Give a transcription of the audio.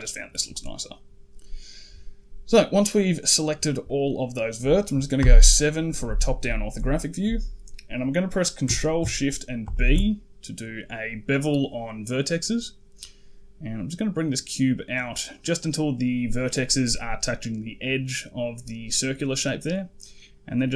just found this looks nicer. So once we've selected all of those verts, I'm just going to go 7 for a top-down orthographic view, and I'm going to press Ctrl, Shift, and B to do a bevel on vertexes. And I'm just going to bring this cube out just until the vertexes are touching the edge of the circular shape there, and then